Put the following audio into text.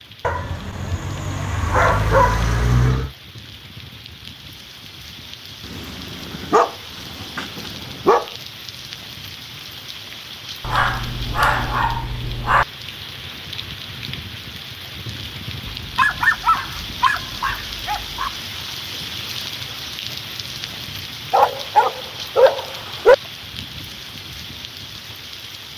(no speech)